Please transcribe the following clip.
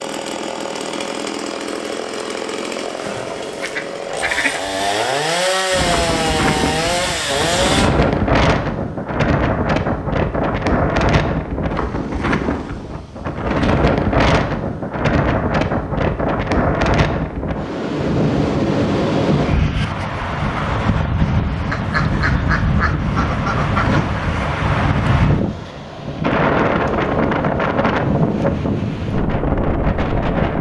(no speech)